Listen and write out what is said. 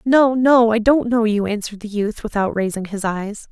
No, I don't know you," answered the youth without raising his eyes.